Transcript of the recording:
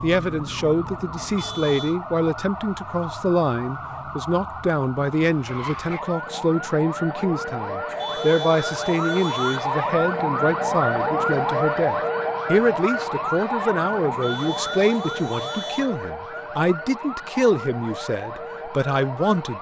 The evidence showed that the deceased lady, while attempting to cross the line, was knocked down by the engine of the 10 o'clock slow train from Kingstown, thereby sustaining injuries of the head and right side which led to her death. Here at least a quarter of an hour ago you exclaimed that you wanted to kill him. I didn't kill him, you said, but I wanted